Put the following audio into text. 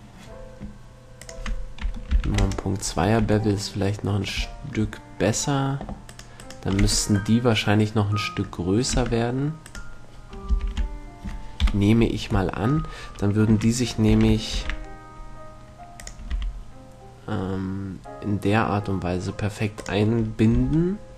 .2er Bevel ist vielleicht noch ein Stück besser. Dann müssten die wahrscheinlich noch ein Stück größer werden. Nehme ich mal an. Dann würden die sich nämlich in der Art und Weise perfekt einbinden.